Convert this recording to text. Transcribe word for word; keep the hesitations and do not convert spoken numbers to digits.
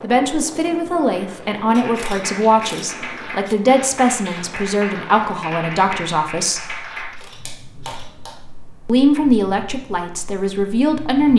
The bench was fitted with a lathe, and on it were parts of watches, like the dead specimens preserved in alcohol in a doctor's office. Gleam from the electric lights, there was revealed underneath